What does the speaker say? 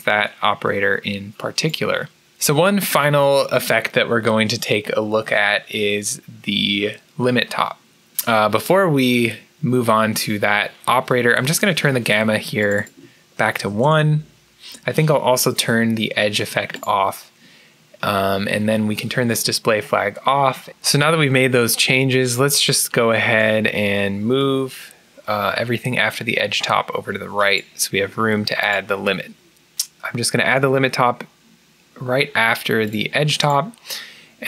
that operator in particular. So one final effect that we're going to take a look at is the limit top. Before we move on to that operator, I'm just going to turn the gamma here back to 1. I think I'll also turn the edge effect off, and then we can turn this display flag off. So now that we've made those changes, let's just go ahead and move everything after the edge top over to the right, so we have room to add the limit. I'm just going to add the limit top right after the edge top.